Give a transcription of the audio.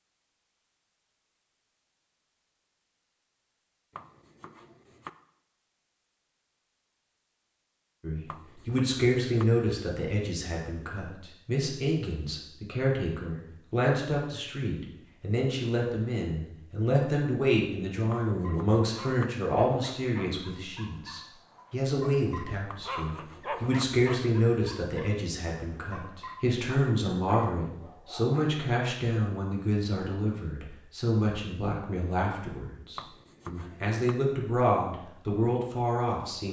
You would scarcely notice that the edges had been cut. Miss Aikins, the caretaker, glanced up the street, and then she let them in, and left them to wait in the drawing room amongst furniture all mysterious with sheets. He has a way with tapestry. You would scarcely notice that the edges had been cut. His terms are moderate. So much cash down when the goods are delivered, so much in blackmail afterwards. As they looked abroad, the world far off seemed